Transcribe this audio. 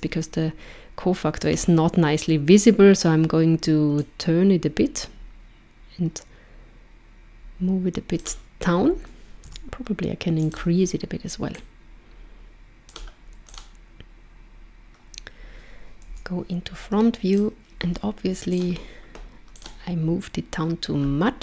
because the cofactor is not nicely visible, so I'm going to turn it a bit and move it a bit down. Probably I can increase it a bit as well. Go into front view, and obviously I moved it down too much.